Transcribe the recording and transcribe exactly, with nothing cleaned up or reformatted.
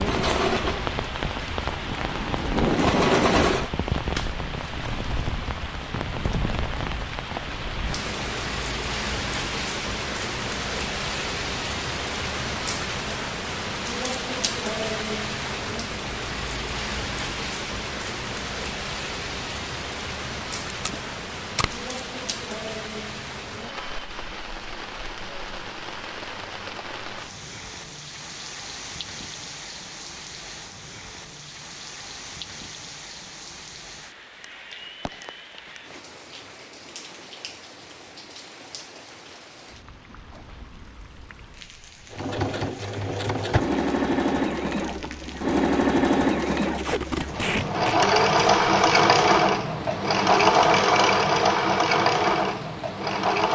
(no speech)